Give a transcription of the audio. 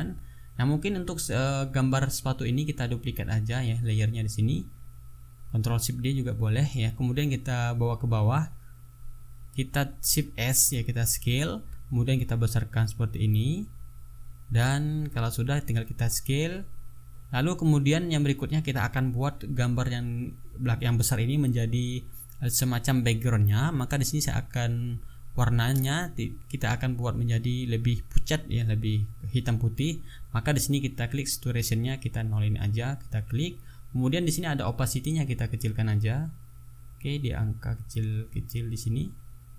Nah, mungkin untuk gambar sepatu ini kita duplikat aja ya layernya di sini. Ctrl Shift D juga boleh ya. Kemudian kita bawa ke bawah. Kita Shift S ya, kita scale, kemudian kita besarkan seperti ini. Dan kalau sudah tinggal kita scale. Lalu kemudian yang berikutnya kita akan buat gambar yang besar ini menjadi semacam backgroundnya. Maka di sini saya akan warnanya kita akan buat menjadi lebih pucat ya, lebih hitam putih. Maka di sini kita klik saturation-nya, kita nolin aja, kita klik. Kemudian di sini ada opacity-nya, kita kecilkan aja. Oke, di angka kecil di sini.